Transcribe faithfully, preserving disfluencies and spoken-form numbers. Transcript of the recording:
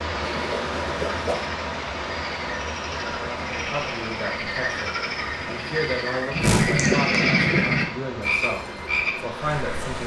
Help you with that protection. You hear that while looking at the spot, you do it yourself. So find that something